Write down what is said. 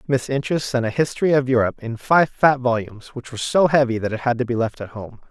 Miss Interest sent a history of Europe in 5 fat volumes, which were so heavy that it had to be left at home.